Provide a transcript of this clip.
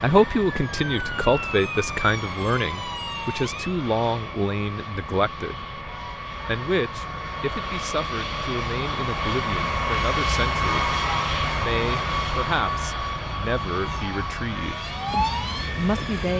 I hope you will continue to cultivate this kind of learning which has too long lain neglected, and which, if it be suffered to remain in oblivion for another century, may, perhaps, never be retrieved. It must be they